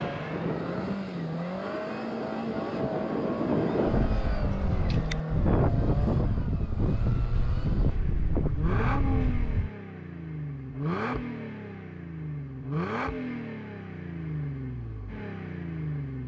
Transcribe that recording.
(no speech)